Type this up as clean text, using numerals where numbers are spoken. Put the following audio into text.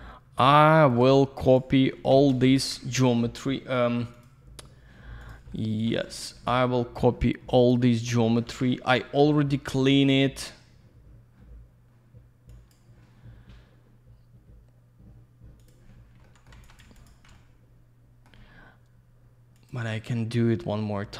I will copy all this geometry. Yes, I will copy all this geometry. I already clean it. But I can do it one more time.